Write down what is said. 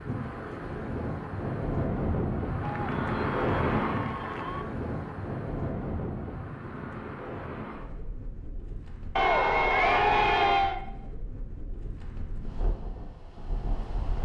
(no speech)